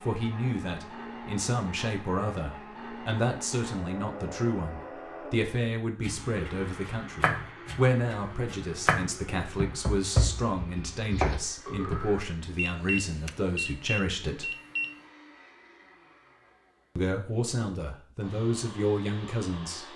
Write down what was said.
for he knew that, in some shape or other, and that's certainly not the true one, the affair would be spread over the country, where now prejudice against the Catholics was strong and dangerous in proportion to the unreason of those who cherished it. Or sounder than those of your young cousins.